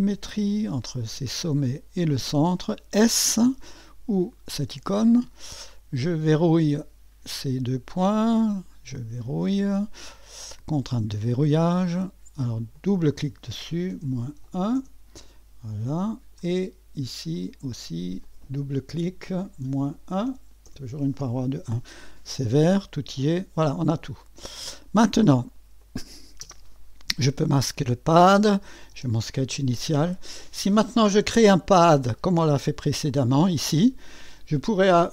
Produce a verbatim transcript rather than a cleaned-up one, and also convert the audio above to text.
symétrie entre ces sommets et le centre S, ou cette icône. Je verrouille ces deux points, je verrouille, contrainte de verrouillage, alors double clic dessus, moins un, voilà, et ici aussi, double clic, moins un, toujours une paroi de un. C'est vert, tout y est, voilà, on a tout. Maintenant, je peux masquer le pad, j'ai mon sketch initial. Si maintenant je crée un pad, comme on l'a fait précédemment ici, je pourrais